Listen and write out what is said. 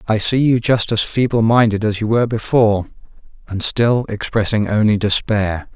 I see you just as feeble-minded as you were before, and still expressing only despair.